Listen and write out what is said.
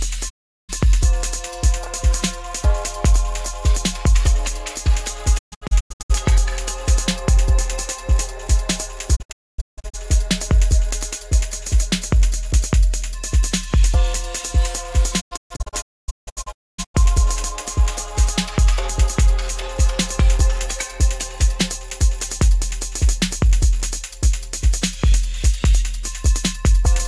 (no speech)